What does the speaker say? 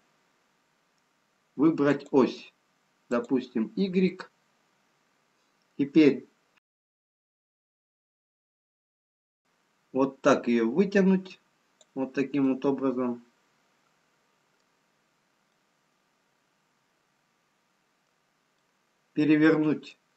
выбрать ось, допустим, Y. Теперь вот так ее вытянуть, вот таким вот образом. Перевернуть